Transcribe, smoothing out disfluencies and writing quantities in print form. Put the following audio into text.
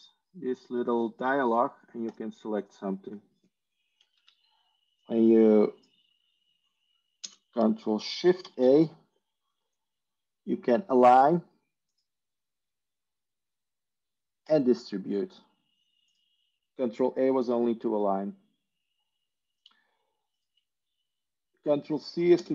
this little dialog and you can select something. When you Ctrl-Shift-A, you can align and distribute. Ctrl-A was only to align. Ctrl-C is to